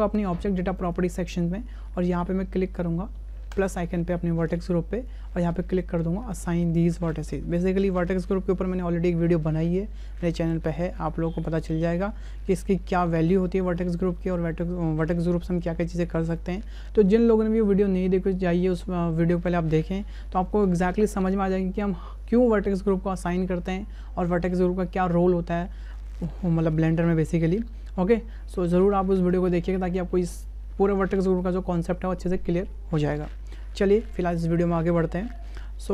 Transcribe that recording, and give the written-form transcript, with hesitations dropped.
अपनी object data property section में, और यहाँ पे मैं क्लिक करूँगा प्लस आइकन पे अपने वर्टेक्स ग्रुप पे, और यहाँ पे क्लिक कर दूंगा assign these vertices. Basically vertex group के ऊपर मैंने ऑलरेडी एक वीडियो बनाई है, मेरे चैनल पे है, आप लोगों को पता चल जाएगा कि इसकी क्या वैल्यू होती है वर्टेक्स ग्रुप की, और वर्टेक्स ग्रुप से हम क्या क्या चीज़ें कर सकते हैं। तो जिन लोगों ने भी वीडियो नहीं देखी जाइए उस वीडियो को पहले आप देखें, तो आपको एग्जैक्टली समझ में आ जाएगी कि हम क्यों वर्टेक्स ग्रुप को असाइन करते हैं और वर्टेक्स ग्रुप का क्या रोल होता है मतलब ब्लेंडर में बेसिकली। ओके, सो ज़रूर आप उस वीडियो को देखिएगा ताकि आपको इस पूरे वर्टेक्स ग्रुप का जो कॉन्सेप्ट है वो अच्छे से क्लियर हो जाएगा। चलिए फिलहाल इस वीडियो में आगे बढ़ते हैं।